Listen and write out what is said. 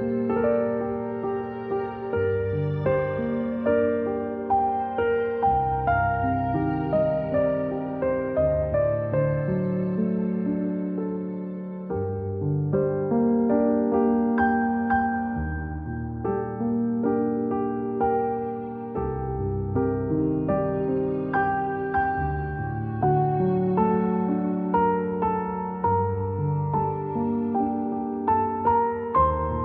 (no speech)